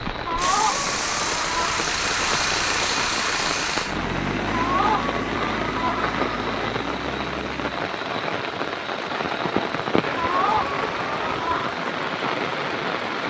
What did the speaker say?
(no speech)